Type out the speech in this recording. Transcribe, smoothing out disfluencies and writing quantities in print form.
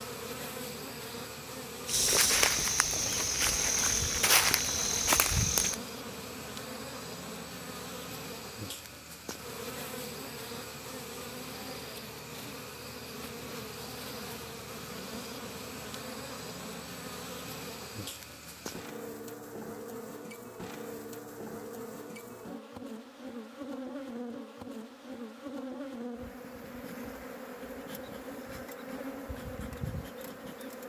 (no speech)